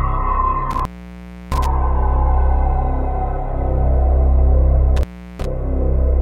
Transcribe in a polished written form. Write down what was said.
(no speech)